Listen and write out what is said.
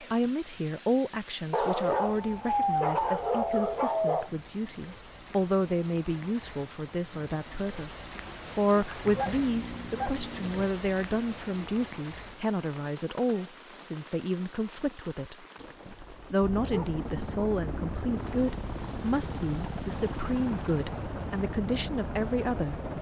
I omit here all actions which are already recognized as inconsistent with duty, although they may be useful for this or that purpose; for with these the question whether they are done from duty cannot arise at all, since they even conflict with it; though not indeed the sole and complete good, must be the supreme good and the condition of every other.